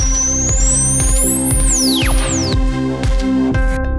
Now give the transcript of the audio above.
(no speech)